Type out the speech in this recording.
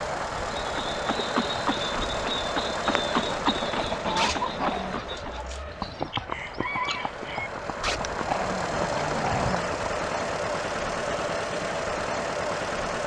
(no speech)